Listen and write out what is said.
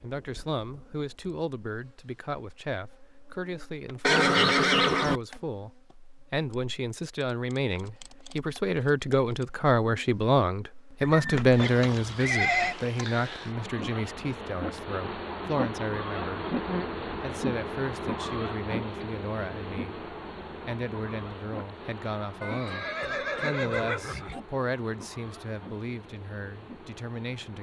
and Dr. Slum, who is too old a bird to be caught with chaff, courteously informed her that the car was full, and when she insisted on remaining, he persuaded her to go into the car where she belonged. It must have been during this visit that he knocked Mr. Jimmy's teeth down his throat. Florence, I remember, had said at first that she would remain with Leonora and me, and Edward and the girl had gone off alone. Nonetheless, poor Edward seems to have believed in her determination to